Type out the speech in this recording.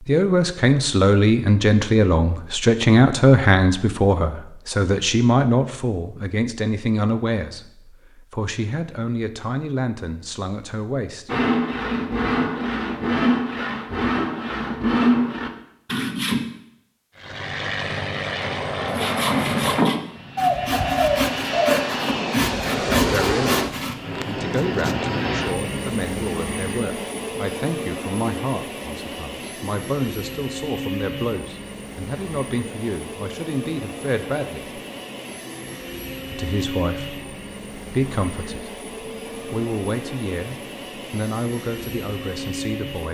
The ogress came slowly and gently along, stretching out her hands before her, so that she might not fall against anything unawares, for she had only a tiny lantern slung at her waist. To go round to make sure that the men were all at their work. I thank you from my heart, answered Hans. My bones are still sore from their blows, and had it not been for you, I should indeed have fared badly. To his wife, be comforted. We will wait a year, and then I will go to the ogress and see the boy,